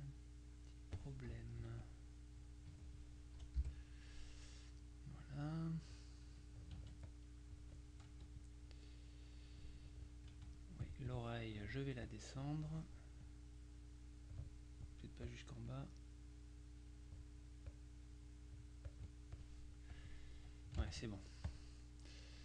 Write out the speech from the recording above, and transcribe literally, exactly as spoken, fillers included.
problème. Voilà. Oui, l'oreille, je vais la descendre. Peut-être pas jusqu'en bas. Ouais, c'est bon.